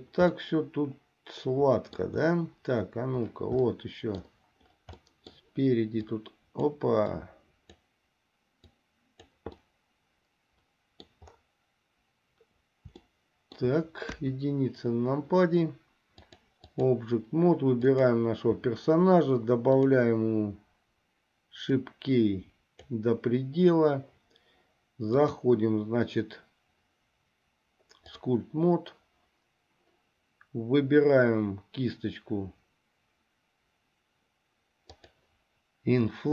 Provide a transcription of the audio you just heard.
Так все тут сладко, да? Так, а ну-ка, вот еще спереди тут, опа. Так, единица на нампаде. Object Mode, выбираем нашего персонажа, добавляем ему шипкей до предела. Заходим, значит, в Sculpt Mode. Выбираем кисточку Inflate.